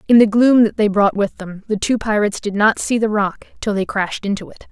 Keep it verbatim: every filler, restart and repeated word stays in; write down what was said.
In the gloom that they brought with them, the two pirates did not see the rock till they crashed into it.